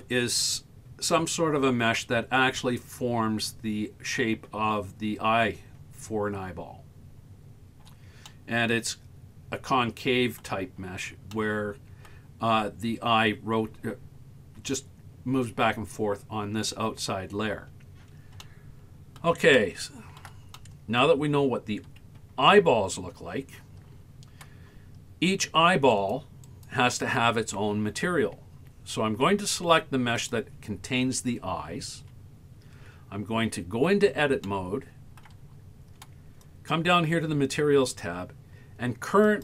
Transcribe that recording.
is some sort of a mesh that actually forms the shape of the eye for an eyeball. And it's a concave type mesh where the eye just moves back and forth on this outside layer. Okay, now that we know what the eyeballs look like, each eyeball has to have its own material. So I'm going to select the mesh that contains the eyes. I'm going to go into edit mode, come down here to the materials tab, and